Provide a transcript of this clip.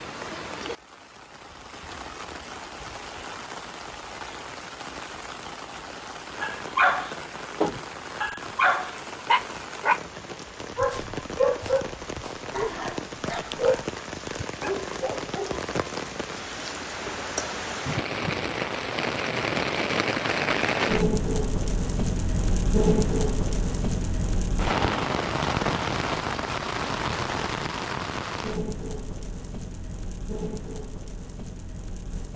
(no speech)